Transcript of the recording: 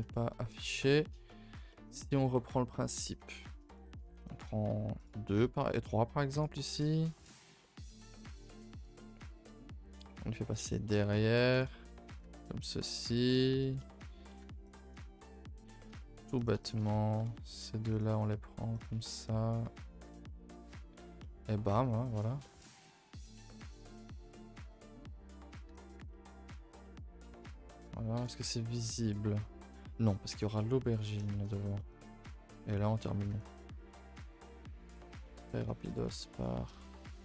pas affiché. Si on reprend le principe, on prend 2 et 3 par exemple ici. On le fait passer derrière, comme ceci. Tout bêtement, ces deux-là, on les prend comme ça. Et bam, hein, voilà. Voilà, est-ce que c'est visible? Non, parce qu'il y aura l'aubergine devant. Et là, on termine. Très rapidos par